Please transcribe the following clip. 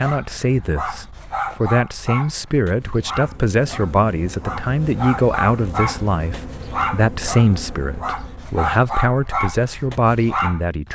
cannot say this. For that same Spirit which doth possess your bodies at the time that ye go out of this life, that same Spirit will have power to possess your body in that eternal